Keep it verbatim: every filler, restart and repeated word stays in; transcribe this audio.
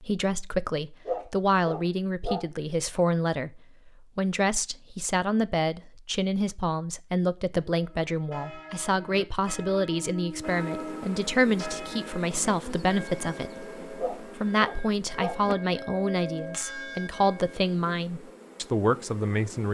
He dressed quickly, the while reading repeatedly his foreign letter. When dressed, he sat on the bed, chin in his palms, and looked at the blank bedroom wall. I saw great possibilities in the experiment, and determined to keep for myself the benefits of it. From that point, I followed my own ideas, and called the thing mine. The works of the Masonry